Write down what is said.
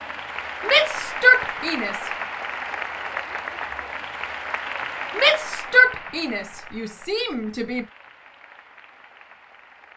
Mr. Penis! Mr. Penis, you seem to be